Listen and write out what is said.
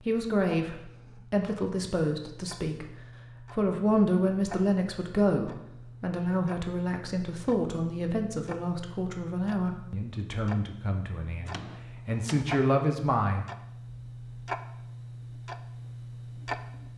He was grave, and little disposed to speak, full of wonder when Mr. Lennox would go, and allow her to relax into thought on the events of the last quarter of an hour. Determined to come to an end, and since your love is mine,